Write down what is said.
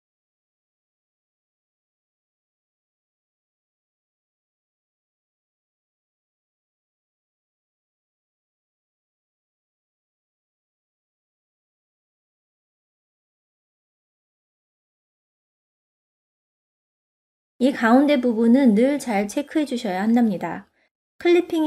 이 가운데 부분은 늘 잘 체크해 주셔야 한답니다. 클리핑이